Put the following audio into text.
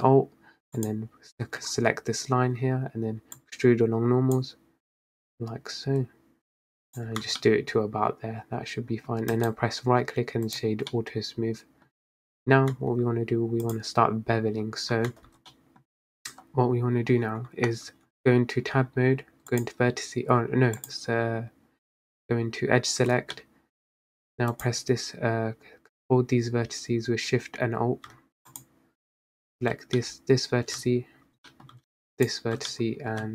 Alt, and then select this line here, and then extrude along normals, like so. And just do it to about there. That should be fine. And now press right click and shade auto smooth. Now what we want to do, we want to start beveling. So what we want to do now is go into tab mode, go into vertice, go into edge select. Now press this, hold these vertices with shift and alt. Select this vertice, and